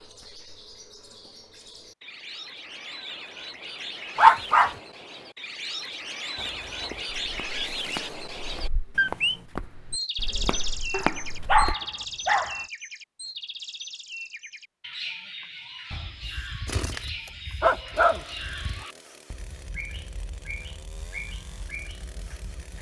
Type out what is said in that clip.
(no speech)